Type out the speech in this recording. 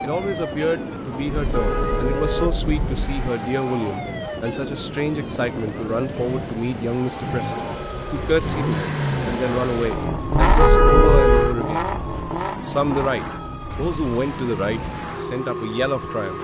It always appeared to be her turn, and it was so sweet to see her dear William, and such a strange excitement to run forward to meet young Mr. Preston, who curtsied to them, and then run away, and this over and over again. Some the right. Those who went to the right sent up a yell of triumph,